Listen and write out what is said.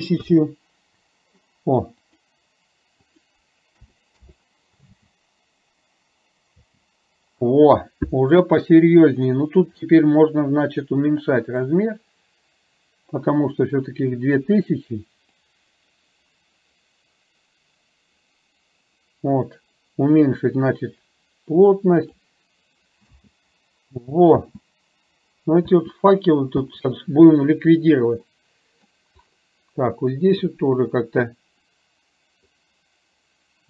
1000. О. О, уже посерьезнее. Ну тут теперь можно, значит, уменьшать размер, потому что все-таки их 2000. Вот, уменьшить, значит, плотность. Во. Ну эти вот факелы тут сейчас будем ликвидировать. Так, вот здесь вот тоже как-то